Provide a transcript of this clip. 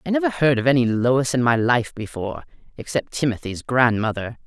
I never heard of any Lois in my life before, except Timothy's grandmother.